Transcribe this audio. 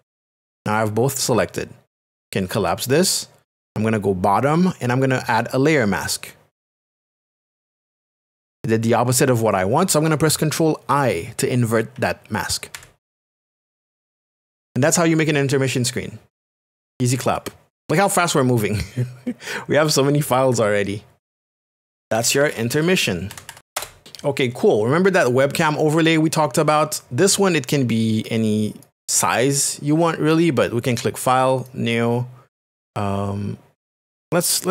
Now I have both selected. Can collapse this. I'm going to go bottom and I'm going to add a layer mask. I did the opposite of what I want, so I'm going to press Ctrl-I to invert that mask. And that's how you make an intermission screen. Easy clap. Look how fast we're moving. We have so many files already. That's your intermission. Okay, cool. Remember that webcam overlay we talked about? This one, it can be any size you want really, but we can click File, New. Let's